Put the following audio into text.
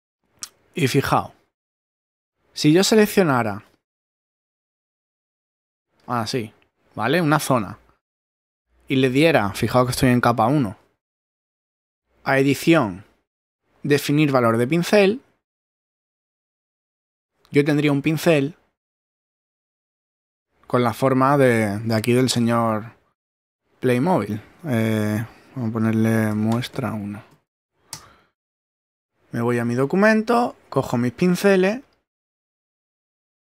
Y fijaos, si yo seleccionara así, ¿vale? Una zona y le diera, fijaos que estoy en capa 1, a edición, definir valor de pincel, yo tendría un pincel con la forma de aquí del señor Playmobil. Vamos a ponerle muestra 1. Me voy a mi documento, cojo mis pinceles